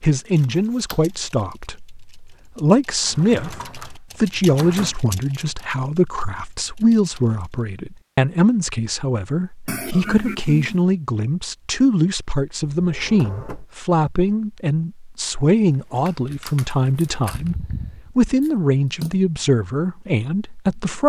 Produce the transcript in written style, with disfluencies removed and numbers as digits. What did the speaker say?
His engine was quite stopped. Like Smith, the geologist wondered just how the craft's wheels were operated. In Emmons' case, however, he could occasionally glimpse 2 loose parts of the machine, flapping and swaying oddly from time to time, within the range of the observer and at the front.